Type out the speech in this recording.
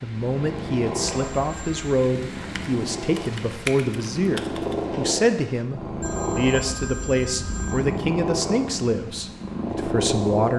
The moment he had slipped off his robe, he was taken before the vizier, who said to him, "Lead us to the place where the king of the snakes lives, and for some water